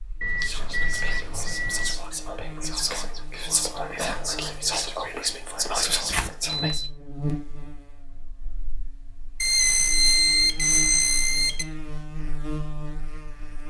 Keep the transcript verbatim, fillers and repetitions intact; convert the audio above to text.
(no speech)